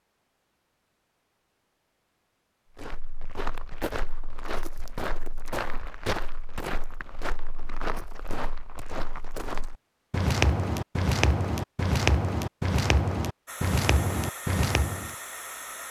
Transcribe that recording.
(no speech)